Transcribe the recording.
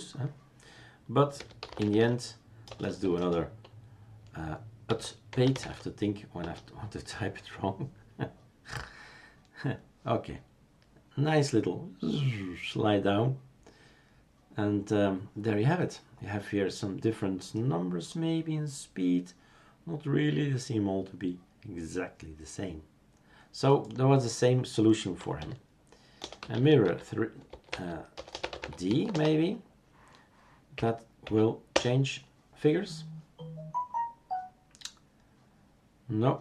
But in the end, let's do another utpate. I have to think when I want to type it wrong. Okay, nice little slide down, and there you have it. You have here some different numbers maybe in speed. Not really, they seem all to be exactly the same. So there was the same solution for him. A mirror D maybe, that will change figures. No,